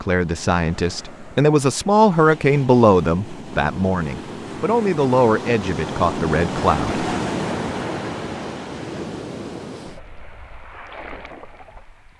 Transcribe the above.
declared the scientist, and there was a small hurricane below them that morning, but only the lower edge of it caught the red cloud.